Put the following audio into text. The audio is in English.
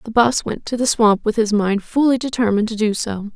The boss went to the swamp with his mind fully determined to do so.